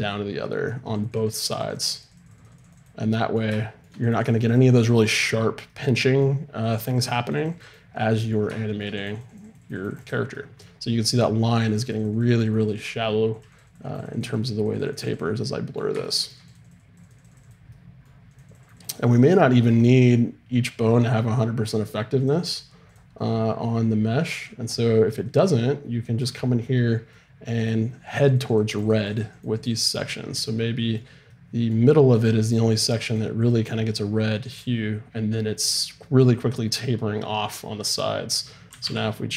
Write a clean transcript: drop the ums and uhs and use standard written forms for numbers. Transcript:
down to the other on both sides. And that way you're not going to get any of those really sharp pinching things happening as you're animating your character. So you can see that line is getting really, really shallow in terms of the way that it tapers as I blur this. And we may not even need each bone to have 100% effectiveness on the mesh. And so if it doesn't, you can just come in here and head towards red with these sections. So maybe the middle of it is the only section that really kind of gets a red hue, and then it's really quickly tapering off on the sides. So now if we